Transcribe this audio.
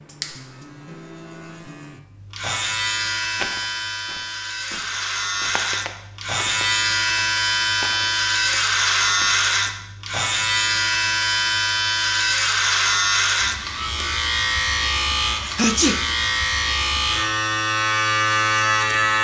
Haji.